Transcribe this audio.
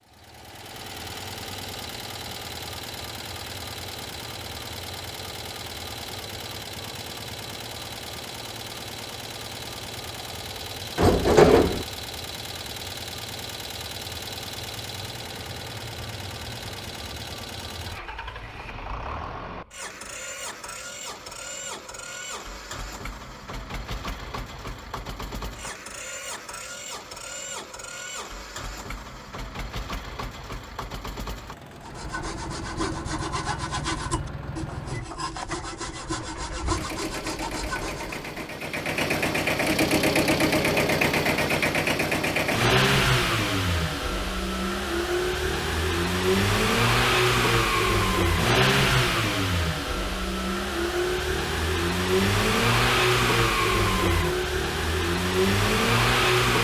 (no speech)